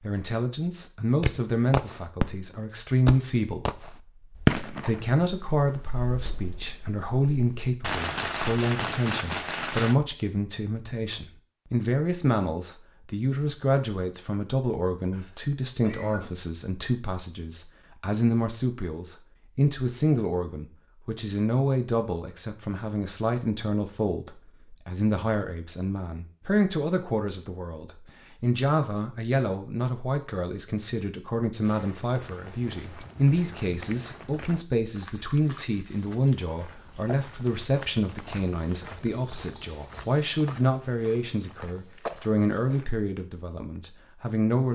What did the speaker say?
Their intelligence and most of their mental faculties are extremely feeble. They cannot acquire the power of speech and are wholly incapable of prolonged attention, but are much given to imitation. In various mammals, the uterus graduates from a double organ with 2 distinct orifices and 2 passages, as in the marsupials, into a single organ, which is in no way double except from having a slight internal fold, as in the higher apes and man. Referring to other quarters of the world, in Java a yellow, not a white girl is considered, according to Madame Pfeiffer, a beauty. In these cases, open spaces between the teeth in the one jaw are left for the reception of the canines of the opposite jaw. Why should not variations occur during an early period of development, having no